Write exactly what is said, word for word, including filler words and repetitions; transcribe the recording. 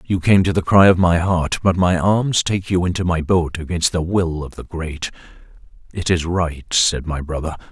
You came to the cry of my heart, but my arms take you into my boat against the will of the great." "It is right," said my brother.